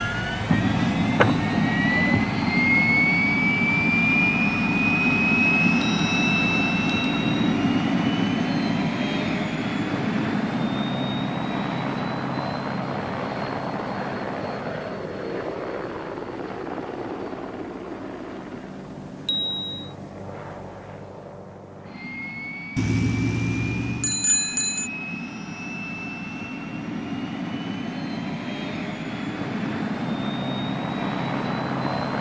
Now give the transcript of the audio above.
(no speech)